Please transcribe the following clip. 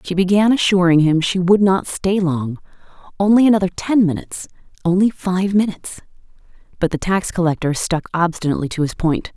She began assuring him she would not stay long. Only another 10 minutes. Only 5 minutes. But the tax collector stuck obstinately to his point.